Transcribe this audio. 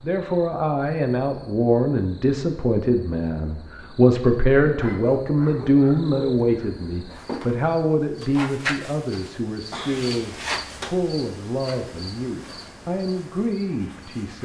Therefore I, an outworn and disappointed man, was prepared to welcome the doom that awaited me. But how would it be with the others who were still full of love and youth? I am grieved, he said.